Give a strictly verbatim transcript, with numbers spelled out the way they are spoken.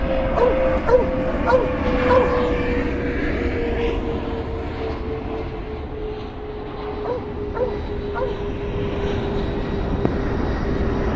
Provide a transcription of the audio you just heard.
(no speech)